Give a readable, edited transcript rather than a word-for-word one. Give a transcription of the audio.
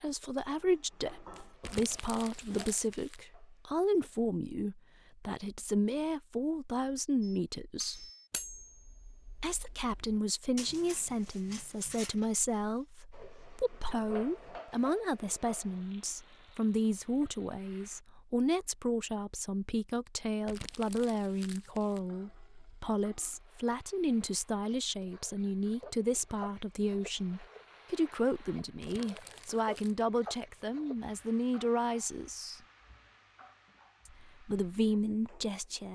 As for the average depth of this part of the Pacific, I'll inform you that it's a mere 4,000 meters. As the captain was finishing his sentence, I said to myself, the pole, among other specimens from these waterways, or nets brought up some peacock-tailed flabellarian coral, polyps flattened into stylish shapes and unique to this part of the ocean. Could you quote them to me, so I can double-check them as the need arises? With a vehement gesture,